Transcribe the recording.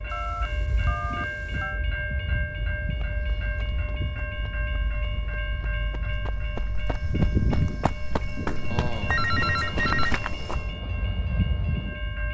Oh,